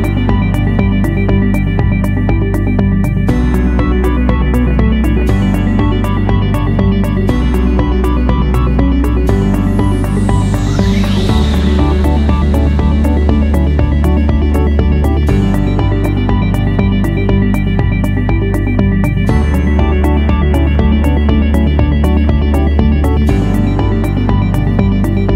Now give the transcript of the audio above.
(no speech)